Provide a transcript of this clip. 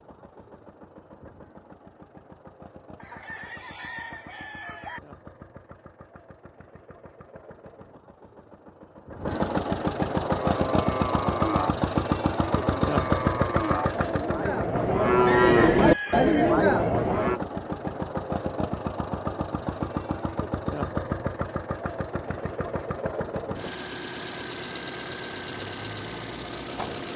(no speech)